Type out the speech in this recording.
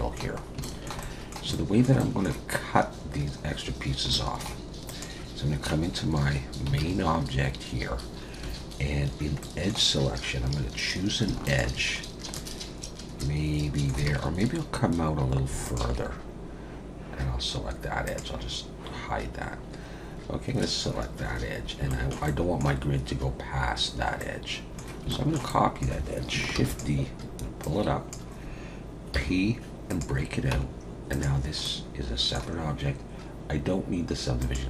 here. So the way that I'm going to cut these extra pieces off is I'm going to come into my main object here, and in edge selection I'm going to choose an edge, maybe there, or maybe I'll come out a little further and I'll select that edge. I'll just hide that. Okay, I'm going to select that edge, and I don't want my grid to go past that edge. So I'm going to copy that edge, Shift D, pull it up, P, and break it out. And now this is a separate object. I don't need the subdivision.